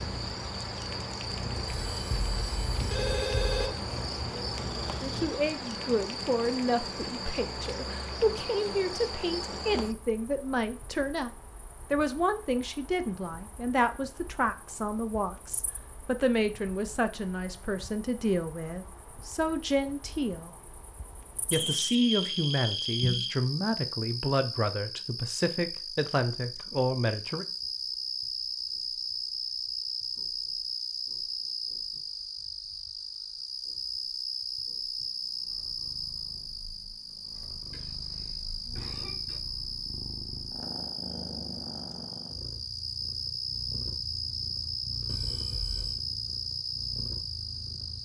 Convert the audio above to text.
You ain't good for nothing painter who came here to paint anything that might turn up. There was one thing she didn't like, and that was the tracks on the walks. But the matron was such a nice person to deal with, so genteel. Yet the sea of humanity is dramatically blood brother to the Pacific, Atlantic, or Mediterranean.